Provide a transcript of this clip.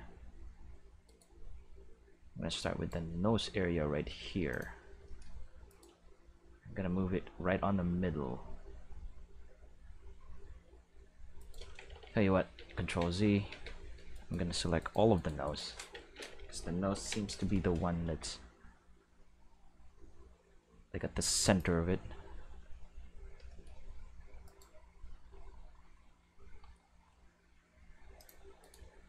I'm gonna start with the nose area right here. I'm gonna move it right on the middle. Tell you what, Control Z. I'm gonna select all of the nose, because the nose seems to be the one that's like at the center of it.